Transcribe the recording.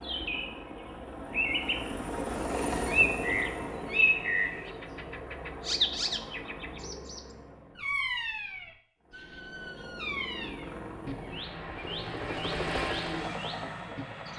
(no speech)